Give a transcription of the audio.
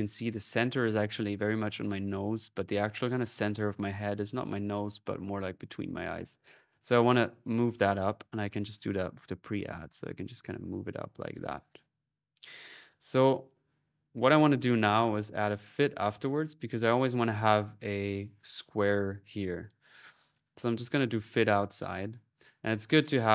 can see the center is actually very much on my nose, but the actual kind of center of my head is not my nose, but more like between my eyes. So I want to move that up, and I can just do that with the pre-add. So I can just kind of move it up like that. So what I want to do now is add a fit afterwards, because I always want to have a square here. So I'm just going to do fit outside, and it's good to have